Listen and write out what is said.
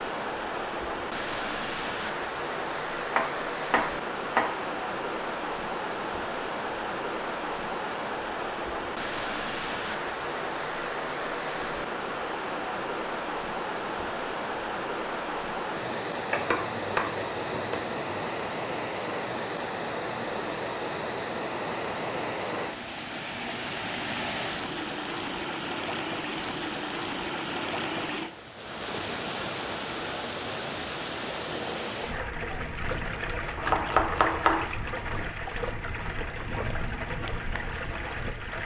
(no speech)